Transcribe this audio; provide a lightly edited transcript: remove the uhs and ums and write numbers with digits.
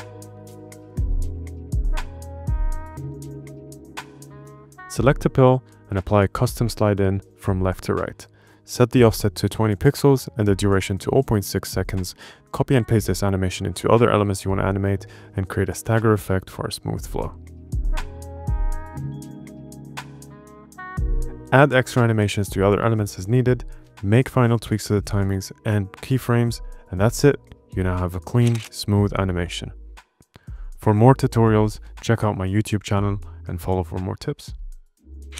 Select a pill and apply a custom slide in from left to right. Set the offset to 20 pixels and the duration to 0.6 seconds. Copy and paste this animation into other elements you want to animate and create a stagger effect for a smooth flow. Add extra animations to other elements as needed, make final tweaks to the timings and keyframes, and that's it. You now have a clean, smooth animation. For more tutorials, check out my YouTube channel and follow for more tips.